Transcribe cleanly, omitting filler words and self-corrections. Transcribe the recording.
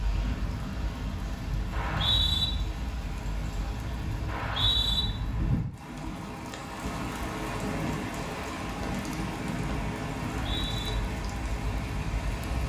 (no speech)